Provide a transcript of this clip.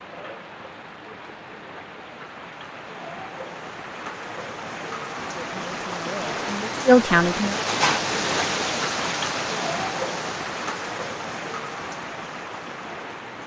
Litchfield County, Connecticut.